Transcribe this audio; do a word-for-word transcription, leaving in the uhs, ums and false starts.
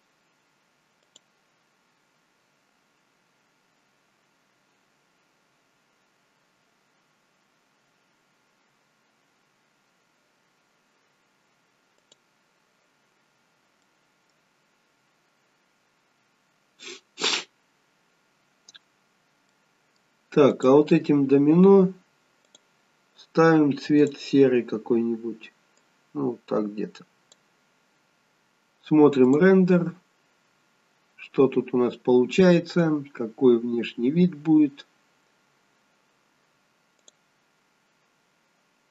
Так, а вот этим домино ставим цвет серый какой-нибудь. Ну, вот так где-то. Смотрим рендер. Что тут у нас получается. Какой внешний вид будет.